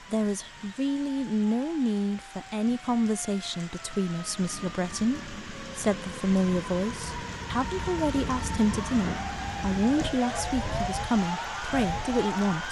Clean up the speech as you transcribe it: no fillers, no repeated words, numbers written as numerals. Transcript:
There is really no need for any conversation between us, Miss Le Breton, said the familiar voice. Haven't already asked him to dinner. I warned you last week he was coming. Pray, do what you want.